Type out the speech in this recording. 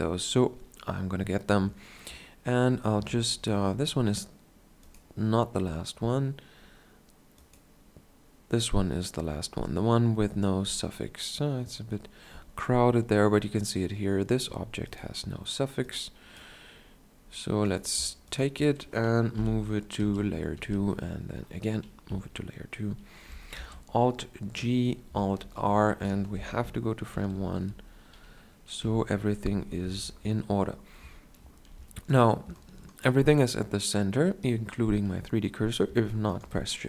those, so I'm gonna get them, and I'll just this one is not the last one. This one is the last one, the one with no suffix. It's a bit crowded there, but you can see it here. This object has no suffix. So let's take it and move it to layer 2, and then again move it to layer 2. Alt G, Alt R, and we have to go to frame 1 so everything is in order. Now everything is at the center, including my 3D cursor. If not, press Shift